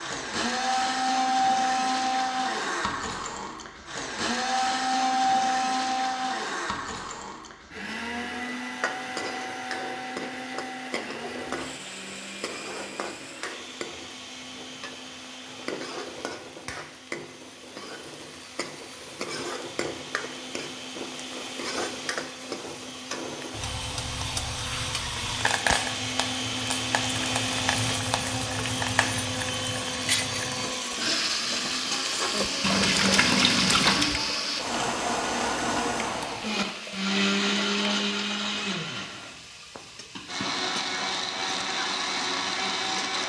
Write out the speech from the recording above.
(no speech)